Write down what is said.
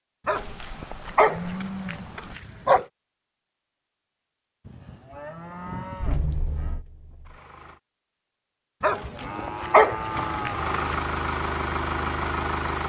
(no speech)